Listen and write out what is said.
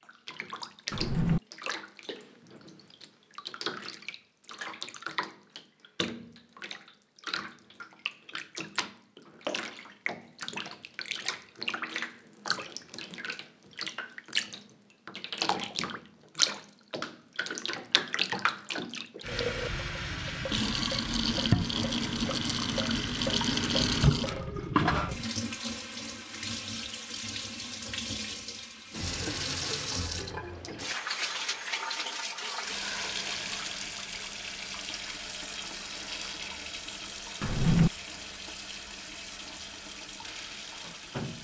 (no speech)